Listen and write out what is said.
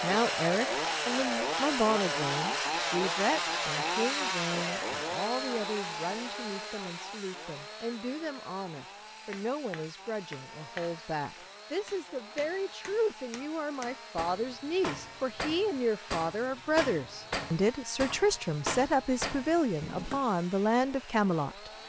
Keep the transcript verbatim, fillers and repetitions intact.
Now Eric and the Marbana gang see Brett and King Zane and all the others run to meet them and salute them and do them honor, for no one is grudging or holds back. This is the very truth, and you are my father's niece, for he and your father are brothers. And did Sir Tristram set up his pavilion upon the land of Camelot.